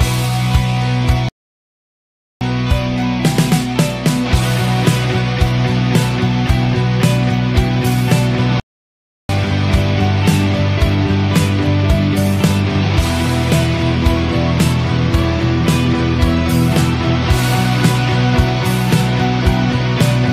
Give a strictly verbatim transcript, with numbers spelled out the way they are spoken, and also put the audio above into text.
(no speech)